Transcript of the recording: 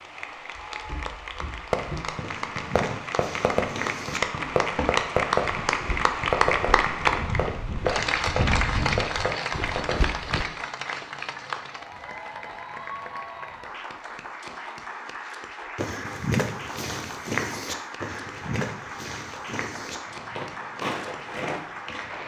(no speech)